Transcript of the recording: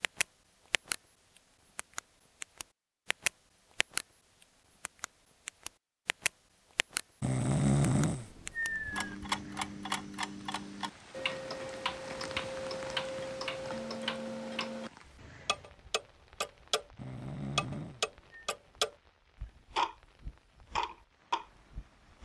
(no speech)